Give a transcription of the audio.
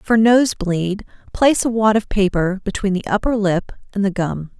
For nosebleed, place a wad of paper between the upper lip and the gum.